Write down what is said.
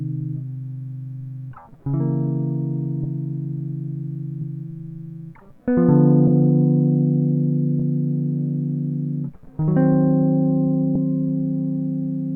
(no speech)